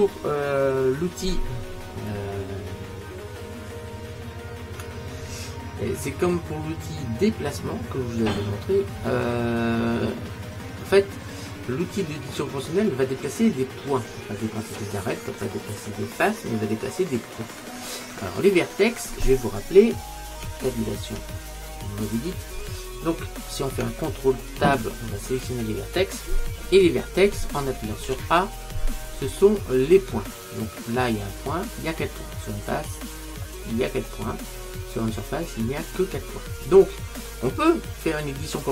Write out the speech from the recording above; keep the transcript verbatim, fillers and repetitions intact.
pour euh, l'outil. Euh, c'est comme pour l'outil déplacement que je vous avais montré. Euh, en fait, l'outil d'édition professionnelle va déplacer des points. Il va déplacer des arêtes, il va déplacer des faces, mais il va déplacer des points. Alors les vertex, je vais vous rappeler, tabulation mobilité. Donc si on fait un contrôle tab, on va sélectionner les vertex. Et les vertex, en appuyant sur A, ce sont les points. Donc là il y a un point, il y a quatre points. Sur une face, il y a quatre points. Sur une surface, il n'y a que quatre points. Donc on peut faire une édition